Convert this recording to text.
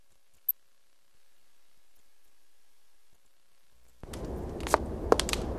(no speech)